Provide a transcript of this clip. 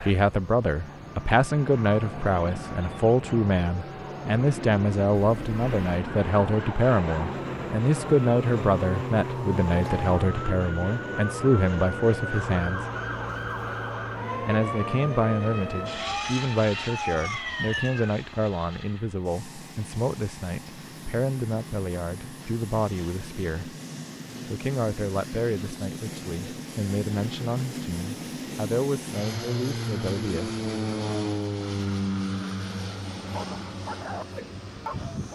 She hath a brother, a passing good knight of prowess, and a full true man. And this damosel loved another knight that held her to paramour. And this good knight her brother met with the knight that held her to paramour, and slew him by force of his hands. And as they came by an hermitage, even by a churchyard, there came the knight Garlon invisible, and smote this knight, Perin de Montbeliard, through the body with a spear. So King Arthur let bury this knight richly, and made a mention on his tomb, how there was slain her Luce or Bellius.